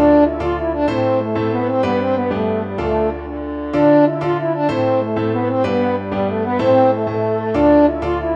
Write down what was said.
(no speech)